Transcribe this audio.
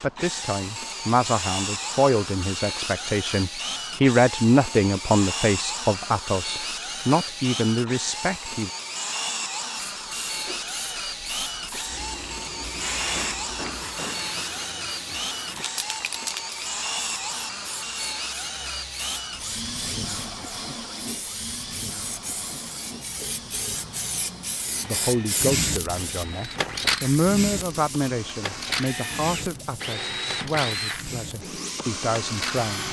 But this time, Mazahan was foiled in his expectation. He read nothing upon the face of Athos, not even the respect he... the Holy Ghost around your neck. The murmur of admiration made the heart of Athos swell with pleasure. 2,000 crowns